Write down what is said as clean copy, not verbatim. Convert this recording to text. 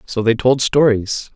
So they told stories.